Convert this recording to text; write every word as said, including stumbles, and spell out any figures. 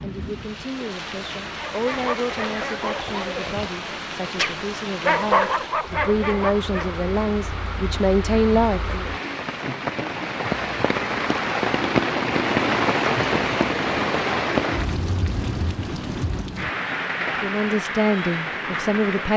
And if you continue with pressure, all those automatic actions of the body, such as the beating of the heart, the breathing motions of the lungs, which maintain life. An understanding of some of the